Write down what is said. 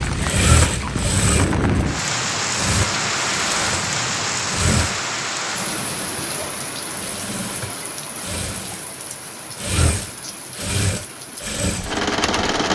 (no speech)